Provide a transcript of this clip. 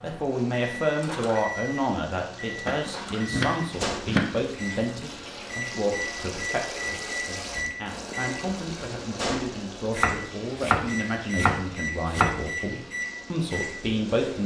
Therefore we may affirm to our own honour that it has in some sort been both invented and brought to perfection I am confident that I have included and exhausted all that human imagination can rise or fall, some sort being both